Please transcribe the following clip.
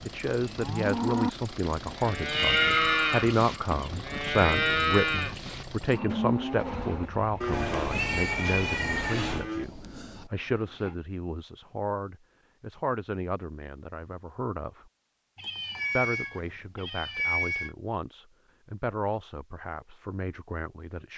It shows that he has really something like a heart inside him. Had he not come, sent, written, or taken some step before the trial comes on to make you know that he was thinking of you, I should have said that he was as hard as any other man that I've ever heard of. Better that Grace should go back to Allington at once, and better also, perhaps, for Major Grantley that it